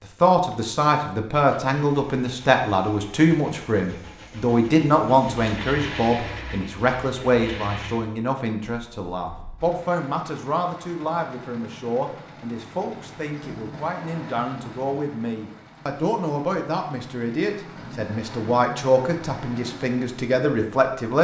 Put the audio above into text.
The thought of the sight of the pair tangled up in the step-ladder was too much for him, though he did not want to encourage Bob in its reckless ways by showing enough interest to laugh. Bob found matters rather too lively for him ashore, and his folks think it will quieten him down to go with me. I don't know about that, Mr. Idiot, said Mr. Whitechoker, tapping his fingers together reflectively.